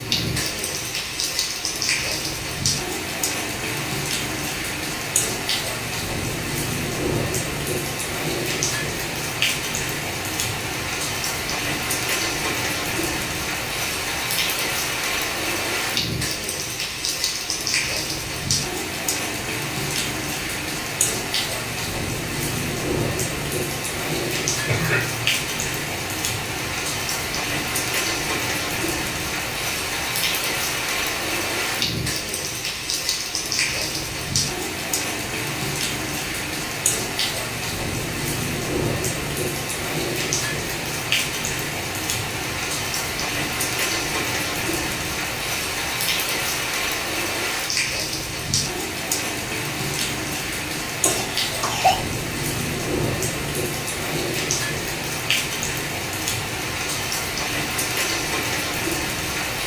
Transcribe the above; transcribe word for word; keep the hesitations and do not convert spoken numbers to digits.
(no speech)